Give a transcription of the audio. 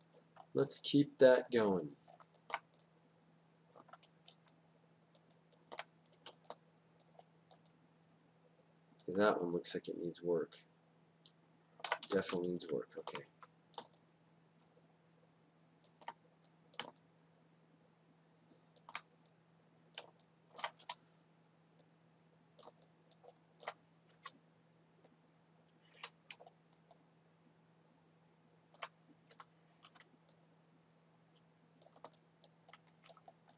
Let's keep that going. Okay, that one looks like it needs work. Definitely needs work, okay.